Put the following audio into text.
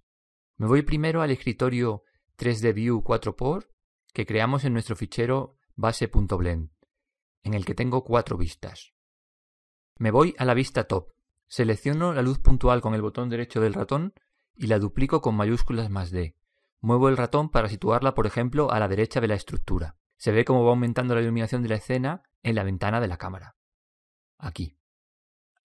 Me voy primero al escritorio 3D View 4x que creamos en nuestro fichero base.blend, en el que tengo 4 vistas. Me voy a la vista top, selecciono la luz puntual con el botón derecho del ratón y la duplico con mayúsculas +D. Muevo el ratón para situarla, por ejemplo, a la derecha de la estructura. Se ve cómo va aumentando la iluminación de la escena en la ventana de la cámara. Aquí.